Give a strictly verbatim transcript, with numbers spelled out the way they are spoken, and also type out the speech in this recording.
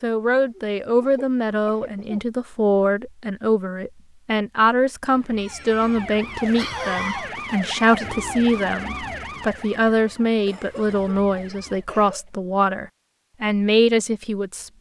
So rode they over the meadow and into the ford and over it, and Otter's company stood on the bank to meet them, and shouted to see them, but the others made but little noise as they crossed the water, and made as if he would